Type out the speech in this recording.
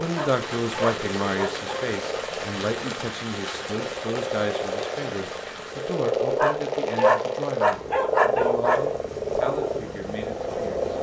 The doctor was wiping Marius's face, and lightly touching his still closed eyes with his finger. The door opened at the end of the drawing room, and a long, pallid figure made its appearance.